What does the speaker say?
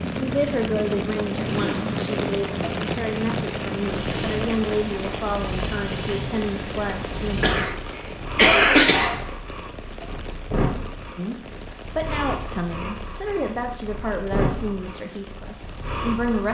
We bid her go to the range at once, and she believed it, and carried a message from me that a young lady will follow in time to attend the squire's funeral. But now it's coming. Considered it best to depart without seeing Mr. Heathcliff, and bring the rest